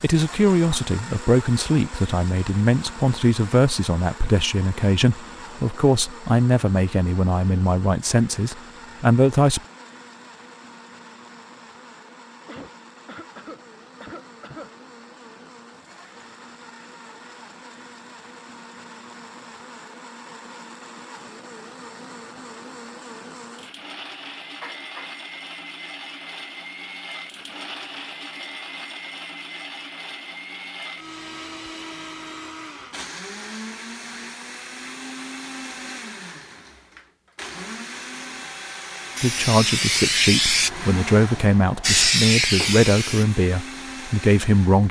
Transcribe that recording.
It is a curiosity of broken sleep that I made immense quantities of verses on that pedestrian occasion. Of course, I never make any when I am in my right senses, and that I took charge of the 6 sheep when the drover came out besmeared with red ochre and beer, and gave him wrong